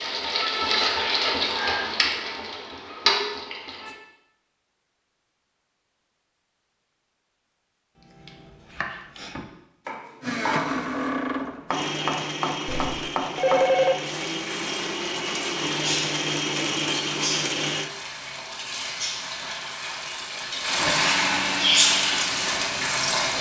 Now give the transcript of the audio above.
(no speech)